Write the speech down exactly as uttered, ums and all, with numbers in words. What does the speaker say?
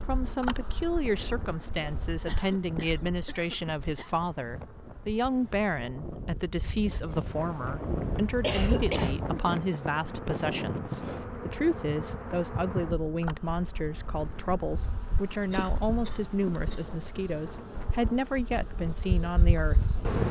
From some peculiar circumstances attending the administration of his father, the young baron, at the decease of the former, entered immediately upon his vast possessions. The truth is, those ugly little winged monsters called troubles, which are now almost as numerous as mosquitoes, had never yet been seen on the earth.